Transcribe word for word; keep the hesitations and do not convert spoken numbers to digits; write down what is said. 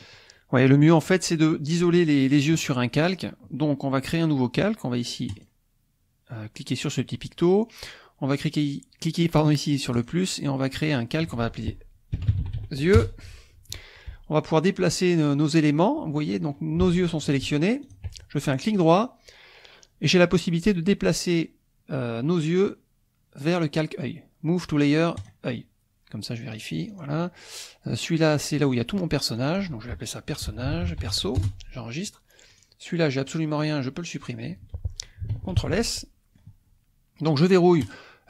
Ouais, le mieux en fait c'est de d'isoler les, les yeux sur un calque. Donc on va créer un nouveau calque, on va ici euh, cliquer sur ce petit picto, on va cliquer, cliquer pardon, ici sur le plus et on va créer un calque, on va appeler yeux. On va pouvoir déplacer nos, nos éléments, vous voyez, donc nos yeux sont sélectionnés, je fais un clic droit et j'ai la possibilité de déplacer euh, nos yeux vers le calque œil. Move to layer œil. Comme ça je vérifie, voilà. Euh, Celui-là c'est là où il y a tout mon personnage, donc je vais appeler ça personnage, perso, j'enregistre. Celui-là j'ai absolument rien, je peux le supprimer. contrôle S. Donc je verrouille